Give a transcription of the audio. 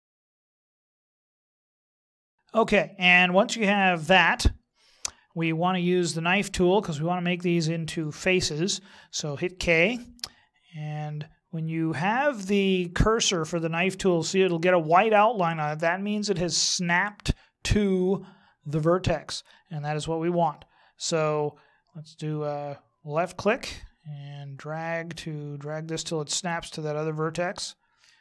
Okay, and once you have that, we want to use the knife tool because we want to make these into faces. So hit K, and when you have the cursor for the knife tool, see it'll get a white outline on it. That means it has snapped to the vertex, and that is what we want. So let's do a left click and drag this till it snaps to that other vertex.